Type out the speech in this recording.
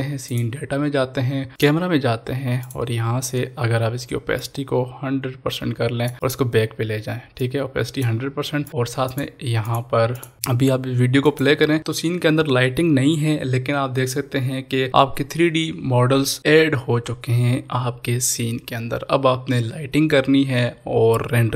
हैं, scene data में जाते हैं, कैमरा में जाते हैं और यहाँ से अगर आप इसकी ओपेसिटी को 100% कर लें और इसको बैक पे ले जाएं, ठीक है, ओपेसिटी 100% और साथ में यहाँ पर अभी आप वीडियो को प्ले करें तो सीन के अंदर लाइटिंग नहीं है, लेकिन आप देख सकते हैं कि आपके 3D मॉडल्स ऐड हो चुके हैं आपके सीन के अंदर। अब आपने लाइटिंग करनी है और रेंडर